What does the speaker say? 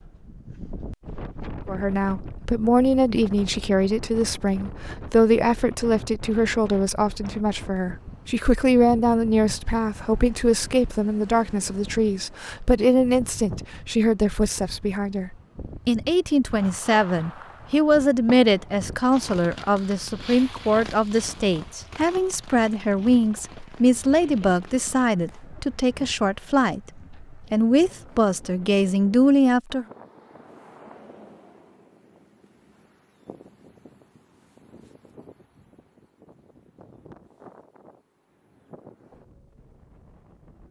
for her now, but morning and evening she carried it to the spring, though the effort to lift it to her shoulder was often too much for her. She quickly ran down the nearest path, hoping to escape them in the darkness of the trees, but in an instant she heard their footsteps behind her. In 1827, he was admitted as Counselor of the Supreme Court of the state. Having spread her wings, Miss Ladybug decided to take a short flight, and with Buster gazing dully after her,